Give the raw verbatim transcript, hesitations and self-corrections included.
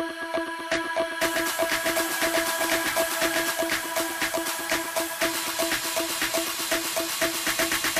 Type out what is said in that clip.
(no speech)